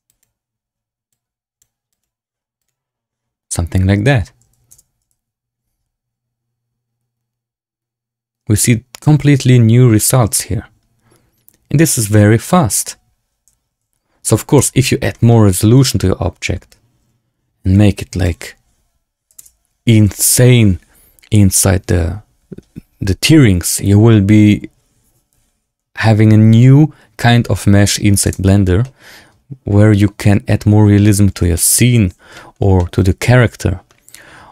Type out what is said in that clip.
Something like that. We see completely new results here. And this is very fast. So of course, if you add more resolution to your object and make it like insane inside the tearings, you will be having a new kind of mesh inside Blender where you can add more realism to your scene or to the character,